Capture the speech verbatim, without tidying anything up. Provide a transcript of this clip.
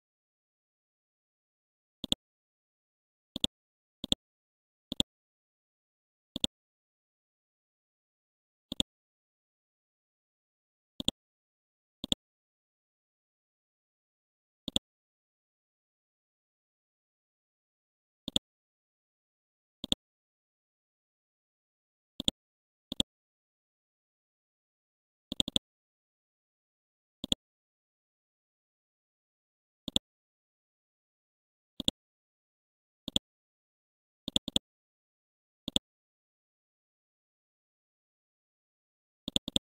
(no speech)